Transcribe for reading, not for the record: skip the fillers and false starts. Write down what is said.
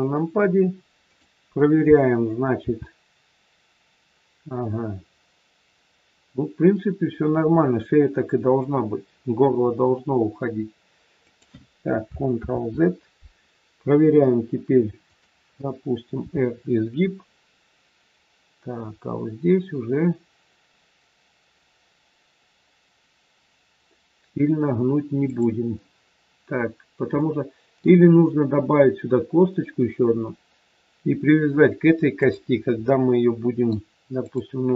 нампаде. Проверяем, значит. Ага. Ну, в принципе, все нормально. Шея так и должна быть. Горло должно уходить. Так, Ctrl-Z. Проверяем теперь, допустим, R изгиб. Так, а вот здесь уже сильно гнуть не будем. Так, потому что или нужно добавить сюда косточку еще одну и привязать к этой кости, когда мы ее будем, допустим,